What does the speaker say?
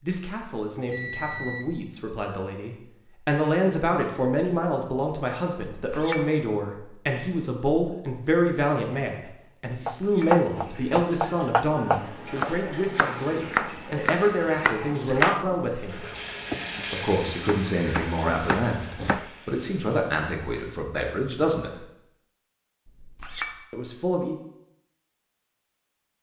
"This castle is named the Castle of Weeds," replied the lady, "and the lands about it for many miles belong to my husband, the Earl Maydor, and he was a bold and very valiant man, and he slew Menelon, the eldest son of Domnall, the great witch of Glaive, and ever thereafter things were not well with him." Of course, you couldn't say anything more after that, but it seems rather antiquated for a beverage, doesn't it? It was full of